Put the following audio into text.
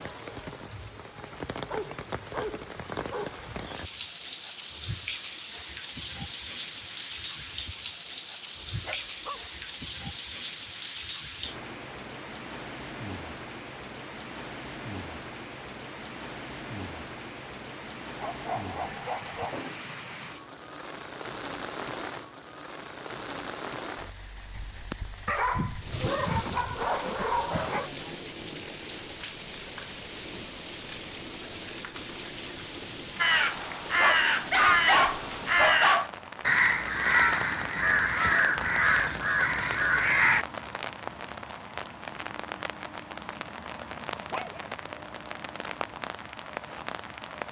(no speech)